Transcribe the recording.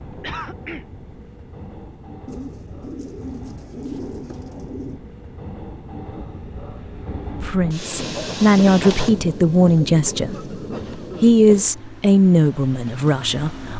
Prince, Lanyard repeated the warning gesture. He is a nobleman of Russia,